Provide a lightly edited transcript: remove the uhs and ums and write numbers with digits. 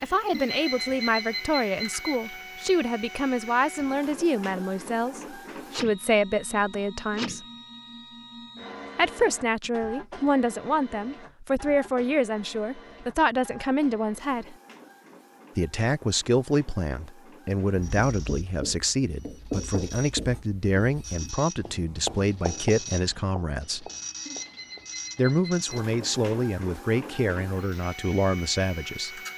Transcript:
If I had been able to leave my Victoria in school, she would have become as wise and learned as you, mademoiselles, she would say a bit sadly at times. At first, naturally, one doesn't want them. For 3 or 4 years, I'm sure, the thought doesn't come into one's head. The attack was skillfully planned and would undoubtedly have succeeded, but for the unexpected daring and promptitude displayed by Kit and his comrades. Their movements were made slowly and with great care in order not to alarm the savages.